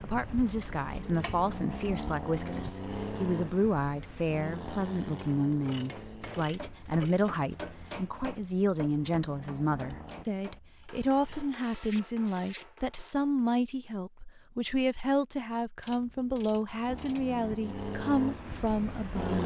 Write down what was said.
Apart from his disguise and the false and fierce black whiskers, he was a blue-eyed, fair, pleasant-looking young man, slight and of middle height, and quite as yielding and gentle as his mother. Said, "It often happens in life that some mighty help, which we have held to have come from below, has in reality come from above."